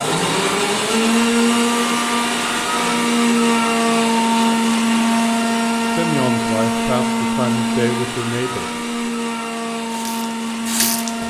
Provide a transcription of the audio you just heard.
Simeon's wife passed the Time of Day with her neighbor.